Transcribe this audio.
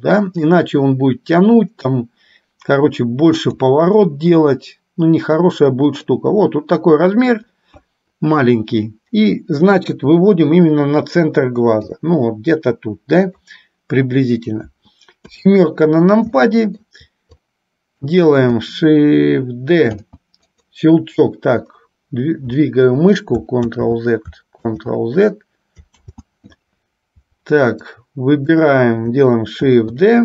да, иначе он будет тянуть, там, короче, больше поворот делать, ну, нехорошая будет штука. Вот такой размер маленький, и, значит, выводим именно на центр глаза, ну, вот где-то тут, да, приблизительно. Семерка на нампаде, делаем Shift-D, щелчок, так, двигаю мышку, Ctrl-Z, Ctrl-Z. Так, выбираем, делаем Shift-D.